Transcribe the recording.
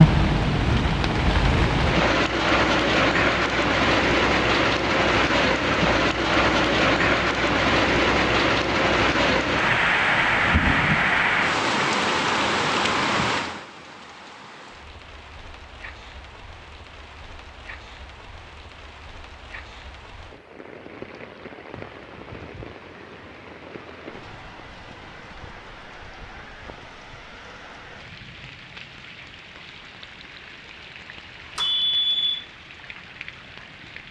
(no speech)